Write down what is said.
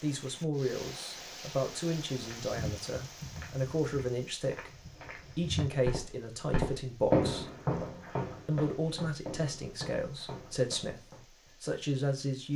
These were small reels, about 2 inches in diameter and 1/4 inch thick, each encased in a tight-fitting box. Assembled automatic testing scales, said Smith, such as is